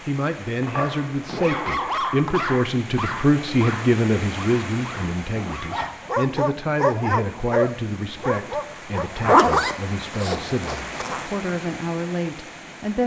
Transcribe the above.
He might then hazard with safety, in proportion to the proofs he had given of his wisdom and integrity, and to the title he had acquired to the respect and attachment of his fellow citizens. 1/4 of an hour late, and then